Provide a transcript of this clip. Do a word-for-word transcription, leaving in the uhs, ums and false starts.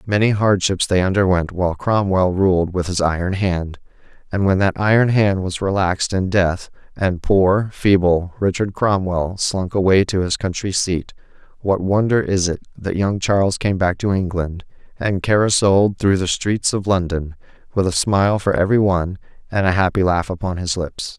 Many hardships they underwent while Cromwell ruled with his iron hand, and when that iron hand was relaxed in death, and poor, feeble Richard Cromwell slunk away to his country seat, what wonder is it that young Charles came back to England, and carouselled through the streets of London, with a smile for every one and a happy laugh upon his lips?